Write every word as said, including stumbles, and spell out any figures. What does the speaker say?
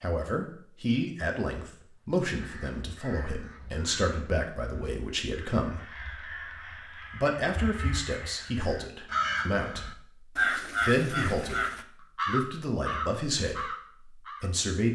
However, he, at length, motioned for them to follow him, and started back by the way which he had come. But after a few steps, he halted. Mount. Then he halted, lifted the light above his head, and surveyed